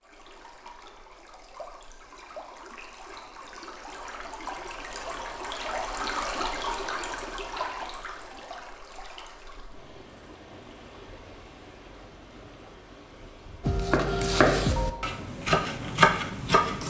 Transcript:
(no speech)